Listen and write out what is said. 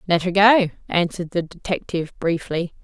"Let her go," answered the detective briefly.